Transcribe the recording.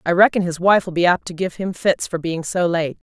I reckon his wife will be apt to give him fits for being so late.